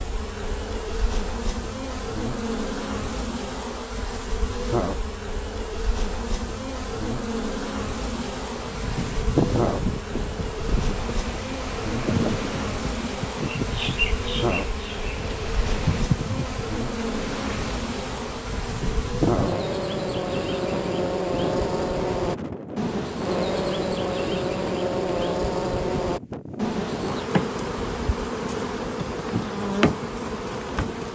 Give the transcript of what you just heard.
Heeh, mhm, heeh, mhm, heeh, mhm, heeh,